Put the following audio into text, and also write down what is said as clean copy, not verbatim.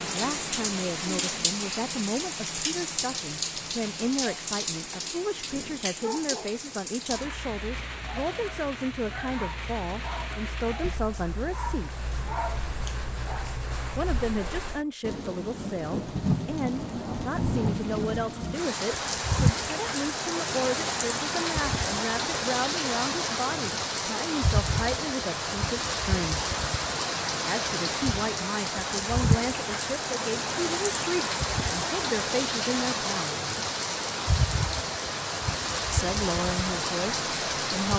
Last time they had noticed them was at the moment of Peter's ducking, when in their excitement the foolish creatures had hidden their faces on each other's shoulders, rolled themselves into a kind of ball, and stowed themselves under a seat. One of them had just unshipped the little sail, and, not seeming to know what else to do with it, had cut it loose from the oar that served as a mast and wrapped it round and round his body, tying himself tightly with a piece of string. As for the two white mice, after one glance at the ship they gave two little shrieks and hid their faces in their paws. "Said Laura in his voice, and held